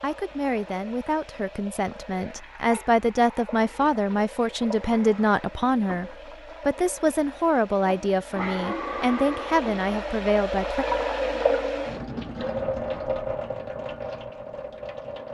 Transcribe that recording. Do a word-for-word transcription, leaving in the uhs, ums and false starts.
I could marry then without her consentment, as by the death of my father my fortune depended not upon her. But this was an horrible idea for me, and thank heaven I have prevailed by prayer.